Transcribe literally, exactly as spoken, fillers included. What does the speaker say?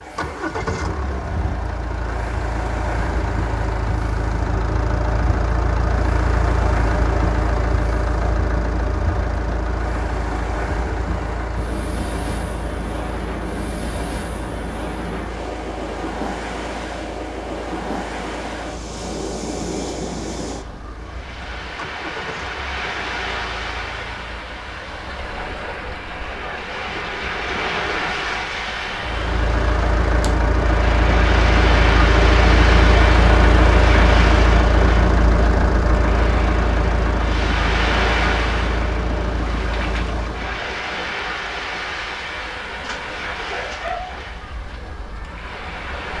(no speech)